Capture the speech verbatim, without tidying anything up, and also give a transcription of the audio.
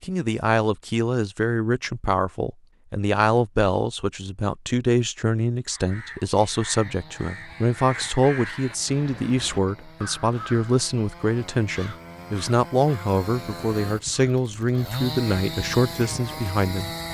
King of the Isle of Kila is very rich and powerful, and the Isle of Bells, which is about two days' journey in extent, is also subject to him. Rainfox told what he had seen to the eastward, and Spotted Deer listened with great attention. It was not long, however, before they heard signals ringing through the night a short distance behind them.